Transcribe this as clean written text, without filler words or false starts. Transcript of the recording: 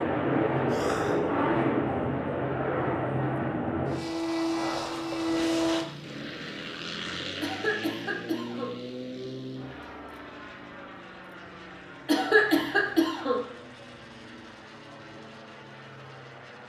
(no speech)